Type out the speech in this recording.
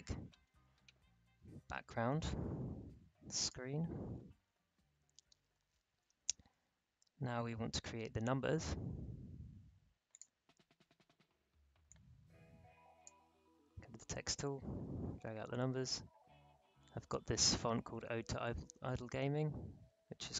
background screen. Now we want to create the numbers. Go to the text tool, drag out the numbers. I've got this font called Ode to Idle Gaming, which is